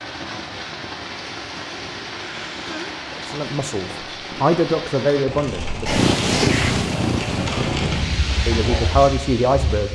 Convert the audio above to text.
Excellent muscles. Eider ducks are very abundant. So you can hardly see the iceberg.